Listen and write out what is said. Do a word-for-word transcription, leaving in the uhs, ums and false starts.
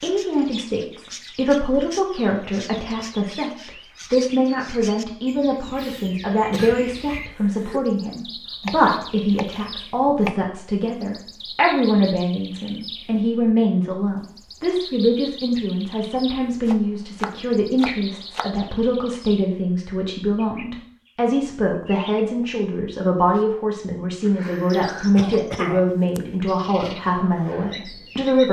In the United States, if a political character attacks a sect, this may not prevent even the partisans of that very sect from supporting him. But if he attacks all the sects together, everyone abandons him, and he remains alone. This religious influence has sometimes been used to secure the interests of that political state of things to which he belonged. As he spoke, the heads and shoulders of a body of horsemen were seen as they rode up from a dip the road made into a hollow half a mile away. To the river